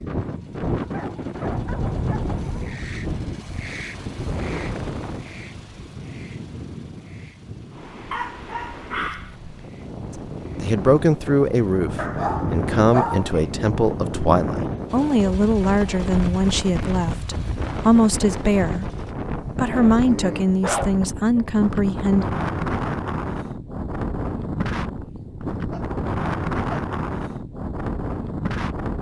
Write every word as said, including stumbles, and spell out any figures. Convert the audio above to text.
They had broken through a roof and come into a temple of twilight. Only a little larger than the one she had left, almost as bare. But her mind took in these things uncomprehending.